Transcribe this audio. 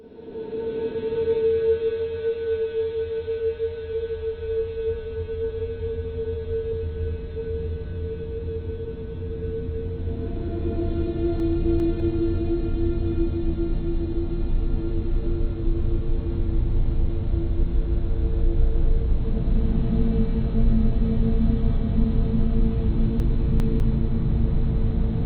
(no speech)